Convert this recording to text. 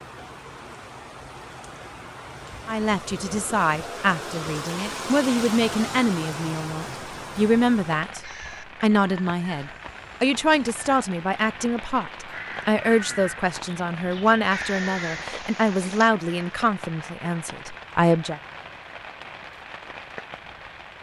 I left you to decide, after reading it, whether you would make an enemy of me or not. You remember that? I nodded my head. Are you trying to startle me by acting a part? I urged those questions on her, one after another, and I was loudly and confidently answered. I objected.